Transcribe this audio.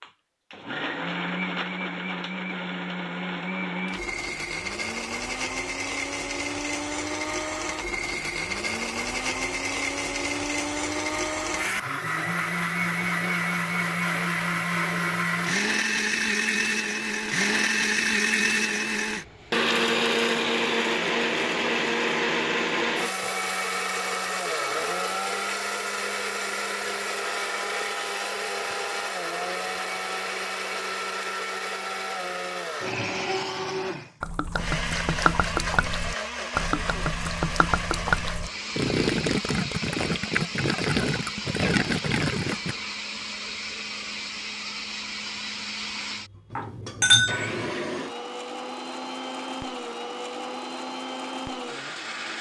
(no speech)